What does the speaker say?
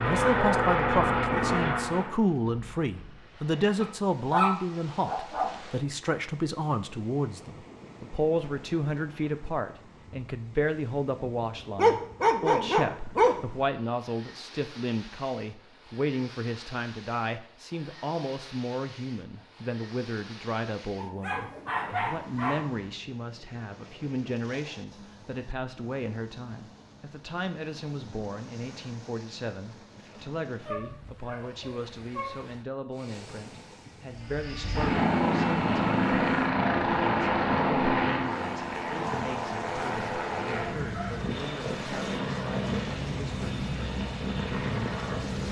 As they passed by the Prophet, it seemed so cool and free, and the desert so blinding and hot, that he stretched up his arms towards them. The poles were 200 feet apart, and could barely hold up a wash line. Old Shep, the white-nozzled, stiff-limbed collie, waiting for his time to die, seemed almost more human than the withered, dried-up old woman. What memories she must have of human generations that had passed away in her time. At the time Edison was born, in 1847, telegraphy, upon which he was to leave so indelible an imprint, had barely struck